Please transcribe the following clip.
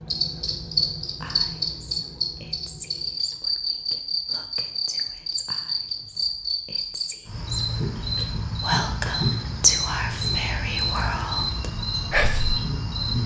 eyes. It sees when we can look into its eyes. It sees when we can. Welcome to our fairy world.